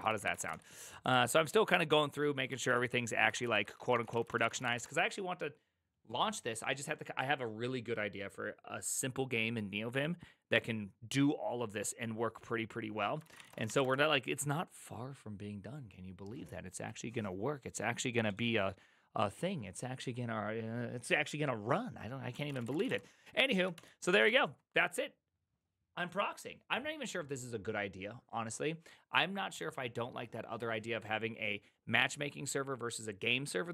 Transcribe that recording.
How does that sound? So I'm still kind of going through, making sure everything's actually like quote unquote productionized, because I actually want to launch this. I have a really good idea for a simple game in NeoVim that can do all of this and work pretty well. And so we're not like, it's not far from being done. Can you believe that? It's actually going to work. It's actually going to be a thing. It's actually gonna run. I can't even believe it. Anywho, so there you go. That's it. I'm proxying. I'm not even sure if this is a good idea, honestly. I'm not sure if I don't like that other idea of having a matchmaking server versus a game server.